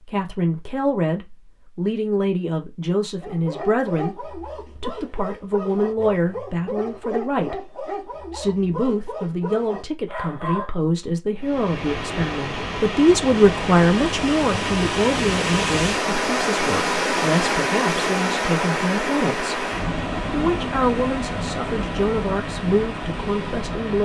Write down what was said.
Catherine Kelred, leading lady of Joseph and His Brethren, took the part of a woman lawyer battling for the right. Sidney Booth of the Yellow Ticket Company posed as the hero of the experiment. But these would require much more from the ordinary outlay of thesis work, less perhaps than was taken from athletics, in which our woman's suffrage Joan of Arc's move to conquest and